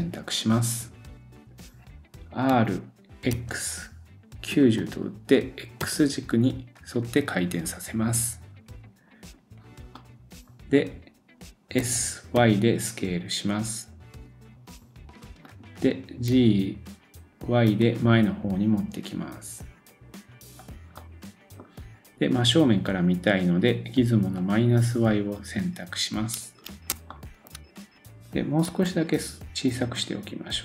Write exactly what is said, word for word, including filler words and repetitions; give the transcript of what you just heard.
選択します。アールエックスきゅうじゅう と打って X 軸に沿って回転させます。で、エスワイ でスケールします。で、ジーワイ で前の方に持ってきます。で、真正面から見たいので、ギズモのマイナス ワイ を選択します。で、もう少しだけ小さくしておきましょう。